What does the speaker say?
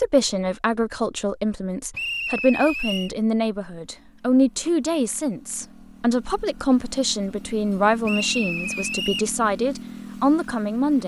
exhibition of agricultural implements had been opened in the neighbourhood only 2 days since, and a public competition between rival machines was to be decided on the coming Monday.